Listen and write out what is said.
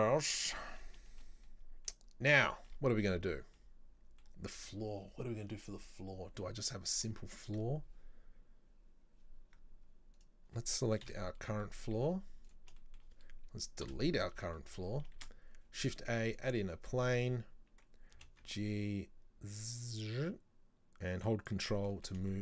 Now, what are we going to do? The floor. What are we going to do for the floor? Do I just have a simple floor? Let's select our current floor. Let's delete our current floor. Shift A, add in a plane. G, and hold Control to move